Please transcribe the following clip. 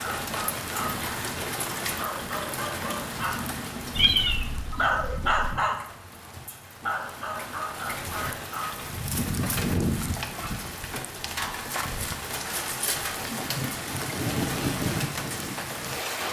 (no speech)